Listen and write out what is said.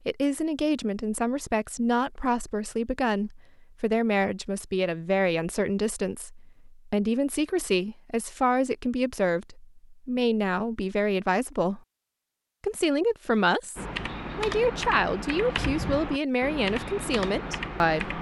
It is an engagement in some respects not prosperously begun, for their marriage must be at a very uncertain distance, and even secrecy, as far as it can be observed, may now be very advisable. Concealing it from us? My dear child, do you accuse Willoughby and Marianne of concealment?